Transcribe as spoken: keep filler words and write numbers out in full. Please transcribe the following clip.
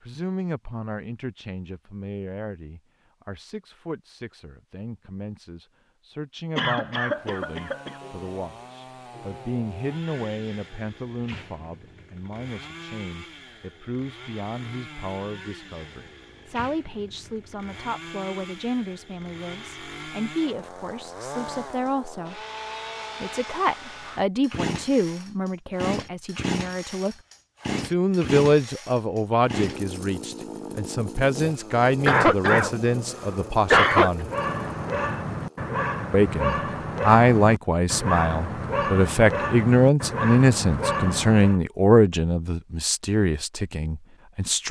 Presuming upon our interchange of familiarity, our six-foot sixer then commences searching about my clothing for the watch, but being hidden away in a pantaloon fob and minus a chain, it proves beyond his power of discovery. Sally Page sleeps on the top floor where the janitor's family lives, and he, of course, sleeps up there also. It's a cut. A deep one, too, murmured Carol as he drew nearer to look. Soon the village of Ovajik is reached, and some peasants guide me to the residence of the Pasha Khan. Wakened, I likewise smile, but affect ignorance and innocence concerning the origin of the mysterious ticking, and